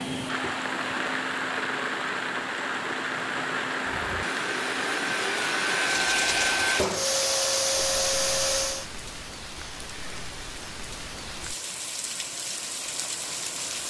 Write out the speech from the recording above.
(no speech)